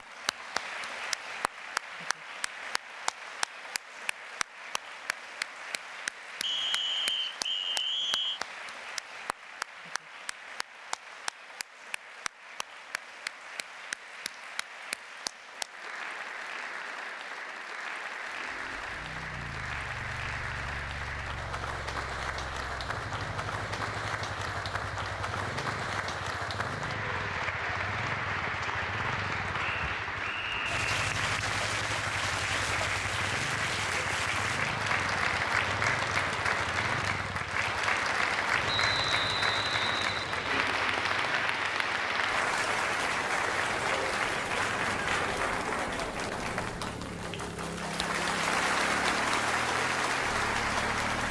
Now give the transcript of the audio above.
(no speech)